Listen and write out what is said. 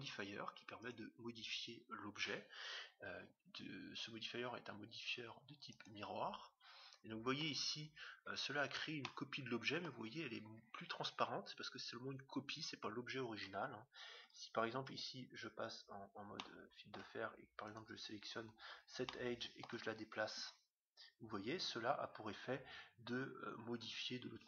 modifier qui permet de modifier l'objet. Ce modifier est un modifier de type miroir. Et donc vous voyez ici, cela a créé une copie de l'objet, mais vous voyez elle est plus transparente, c'est parce que c'est seulement une copie, c'est pas l'objet original. Si par exemple ici je passe en mode fil de fer et que par exemple je sélectionne cette edge et que je la déplace, vous voyez cela a pour effet de modifier de l'autre